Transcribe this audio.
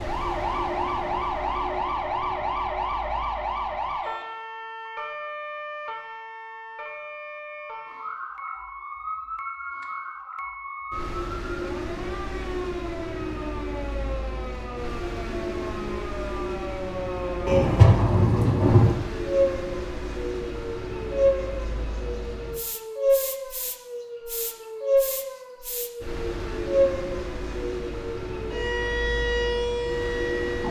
(no speech)